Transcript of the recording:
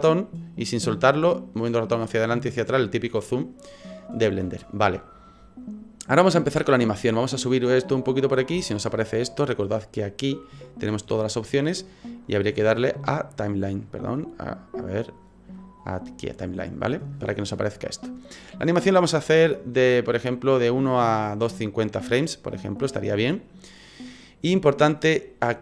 y sin soltarlo, moviendo el ratón hacia adelante y hacia atrás, el típico zoom de Blender. Vale. Ahora vamos a empezar con la animación. Vamos a subir esto un poquito por aquí. Si nos aparece esto, recordad que aquí tenemos todas las opciones y habría que darle a Timeline. Perdón, aquí a Timeline, ¿vale? Para que nos aparezca esto. La animación la vamos a hacer de, por ejemplo, de 1 a 250 frames, por ejemplo, estaría bien. Y importante,